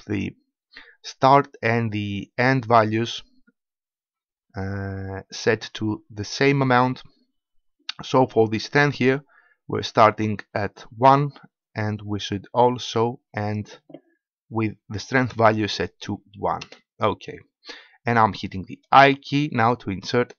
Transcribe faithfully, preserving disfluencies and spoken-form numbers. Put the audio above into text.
the start and the end values uh, set to the same amount. So for this ten here, we're starting at one, and we should also end with the strength value set to one. Okay, and I'm hitting the I key now to insert